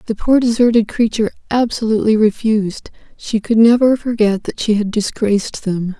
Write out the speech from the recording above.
The poor deserted creature absolutely refused. She could never forget that she had disgraced them.